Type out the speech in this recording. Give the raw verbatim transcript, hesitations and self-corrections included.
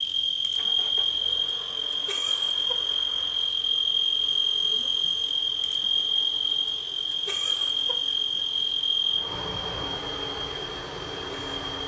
(no speech)